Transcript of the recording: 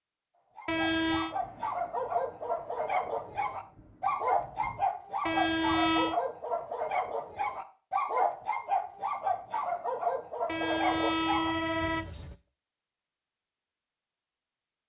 (no speech)